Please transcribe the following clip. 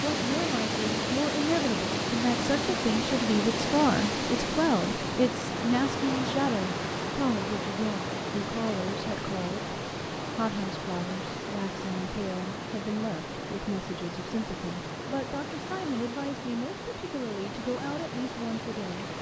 was more likely, more inevitable, that such a thing should leave its scar, its cloud, its masking shadow, call which again the callers had called. Hothouse flowers, waxen pale, had been left with messages of sympathy. But Dr. Simon advised me most particularly to go out at least once a day.